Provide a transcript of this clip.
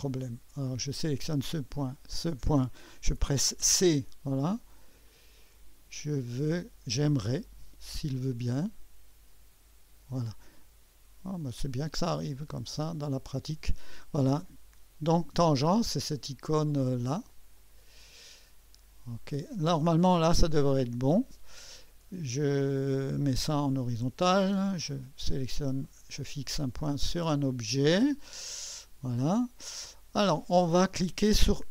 problème. Alors je sélectionne ce point, je presse C, voilà. J'aimerais, s'il veut bien, voilà. Oh, ben c'est bien que ça arrive comme ça dans la pratique. Voilà. Donc tangent, c'est cette icône là. Ok. Normalement là ça devrait être bon. Je mets ça en horizontal. Je sélectionne, je fixe un point sur un objet. Voilà. Alors on va cliquer sur